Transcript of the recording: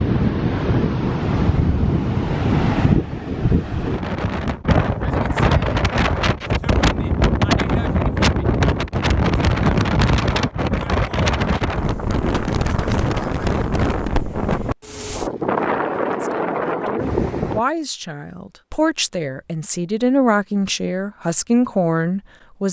Wise child. Porch there, and seated in a rocking chair, husking corn, was